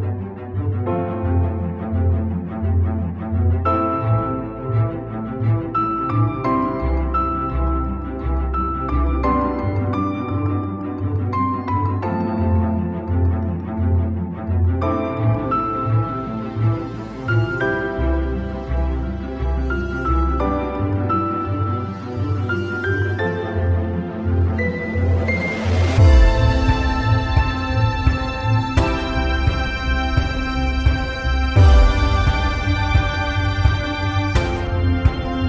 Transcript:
(no speech)